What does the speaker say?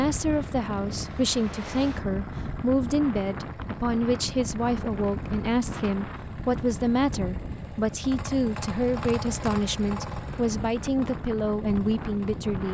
master of the house, wishing to thank her, moved in bed, upon which his wife awoke and asked him what was the matter, but he too, to her great astonishment, was biting the pillow and weeping bitterly.